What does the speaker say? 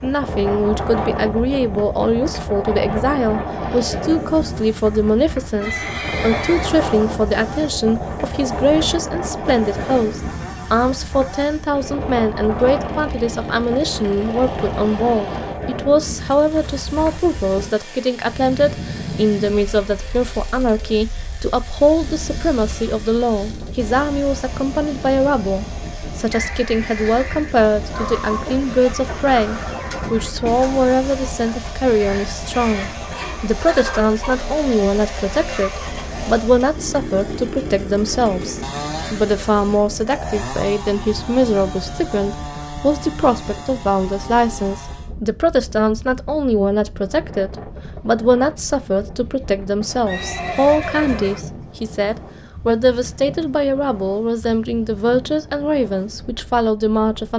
Nothing which could be agreeable or useful to the exile was too costly for the munificence, or too trifling for the attention of his gracious and splendid host. Arms for 10,000 men and great quantities of ammunition were put on board. It was, however, to small purpose that King attempted, in the midst of that fearful anarchy, to uphold the supremacy of the law. His army was accompanied by a rabble, such as Keating had well compared to the unclean birds of prey, which swarm wherever the scent of carrion is strong. The Protestants not only were not protected, but were not suffered to protect themselves. But a far more seductive bait than his miserable stipend was the prospect of boundless license. The Protestants not only were not protected, but were not suffered to protect themselves. All counties, he said, were devastated by a rabble resembling the vultures and ravens which follow the march of